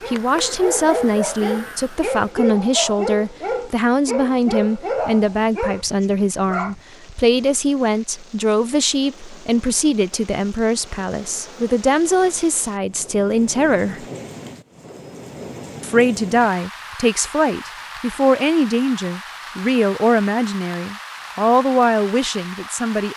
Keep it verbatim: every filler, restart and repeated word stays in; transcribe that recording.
He washed himself nicely, took the falcon on his shoulder, the hounds behind him, and the bagpipes under his arm, played as he went, drove the sheep, and proceeded to the emperor's palace, with the damsel at his side still in terror. Afraid to die, takes flight before any danger, real or imaginary, all the while wishing that somebody